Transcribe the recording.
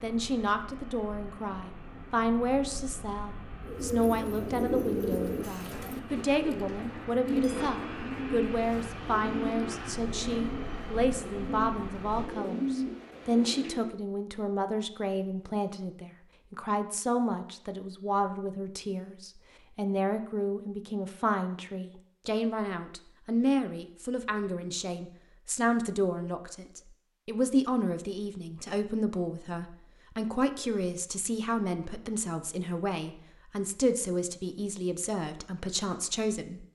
Then she knocked at the door and cried, "Fine wares to sell." Snow White looked out of the window and cried, "Good day, good woman, what have you to sell?" "Good wares, fine wares," said she, "laces and bobbins of all colors." Then she took it and went to her mother's grave and planted it there, and cried so much that it was watered with her tears. And there it grew and became a fine tree. Jane ran out, and Mary, full of anger and shame, slammed the door and locked it. It was the honour of the evening to open the ball with her, and quite curious to see how men put themselves in her way, and stood so as to be easily observed and perchance chosen.